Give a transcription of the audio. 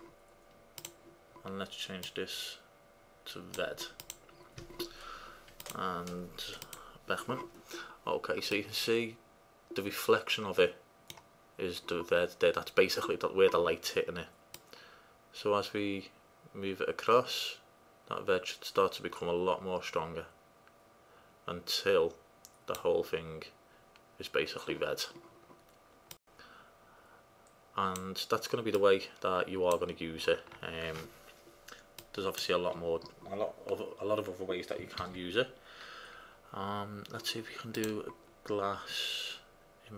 And let's change this to Ved and Beckman. Okay, so you can see the reflection of it is the Ved there. That's basically where the light's hitting it. So as we move it across, that Ved should start to become a lot more stronger until the whole thing is basically Ved. And that's going to be the way that you are going to use it. There's obviously a lot of other ways that you can use it. Let's see if we can do a glass